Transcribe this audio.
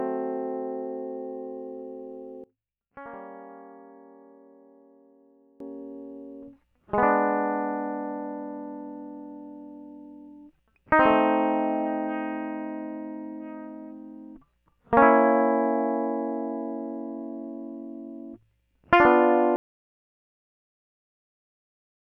(no speech)